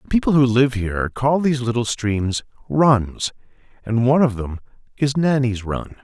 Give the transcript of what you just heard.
People who live here call these little streams runs, and one of them is Nanny's Run.